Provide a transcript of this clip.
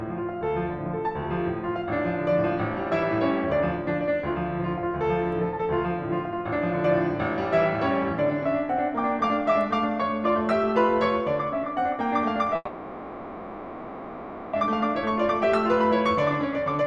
(no speech)